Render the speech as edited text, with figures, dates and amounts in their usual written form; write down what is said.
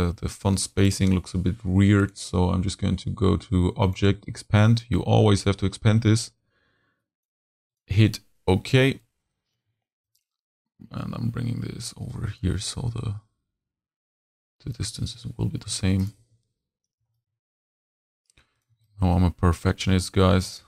The font spacing looks a bit weird, so I'm just going to go to Object, Expand. You always have to expand this. Hit OK. And I'm bringing this over here so the distances will be the same. Now I'm a perfectionist, guys.